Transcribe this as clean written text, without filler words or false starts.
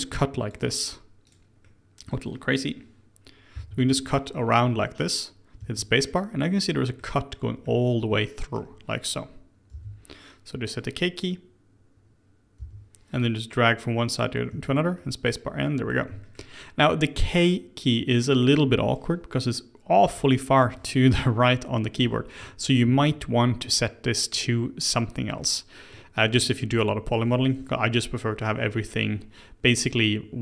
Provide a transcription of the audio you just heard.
cut like this. Looks a little crazy. So we can just cut around like this, hit spacebar, and I can see there's a cut going all the way through, like so. So just hit the K key, and then just drag from one side to another, and spacebar, and there we go. Now the K key is a little bit awkward because it's awfully far to the right on the keyboard. So you might want to set this to something else. Just if you do a lot of poly modeling. I just prefer to have everything basically